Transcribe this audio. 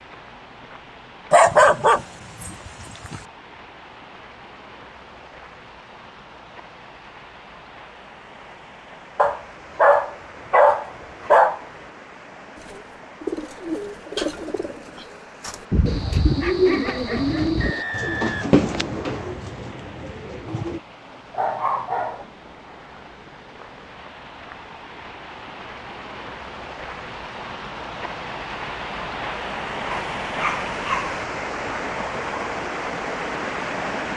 (no speech)